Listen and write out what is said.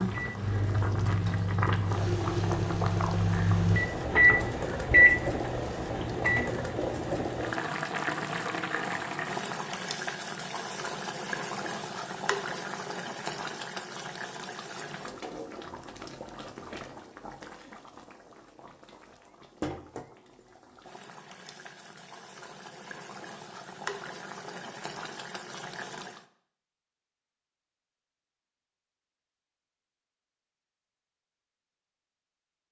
(no speech)